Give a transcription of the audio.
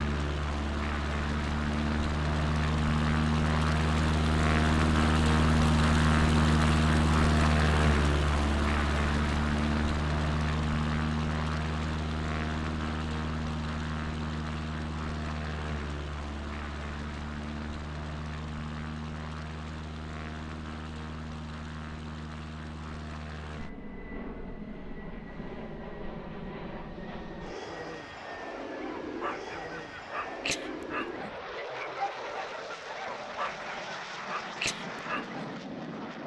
(no speech)